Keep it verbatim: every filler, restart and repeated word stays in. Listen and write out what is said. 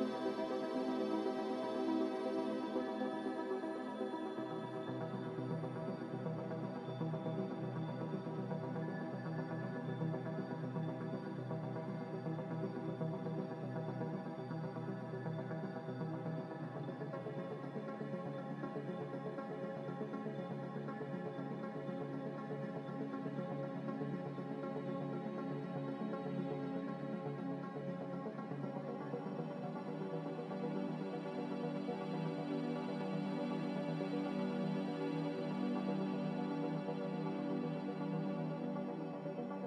(no speech)